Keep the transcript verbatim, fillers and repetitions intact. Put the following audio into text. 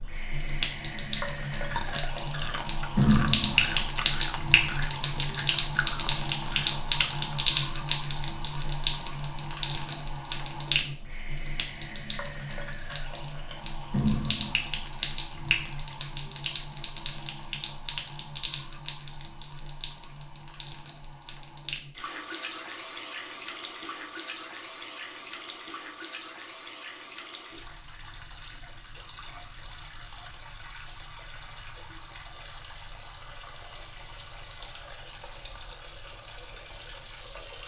(no speech)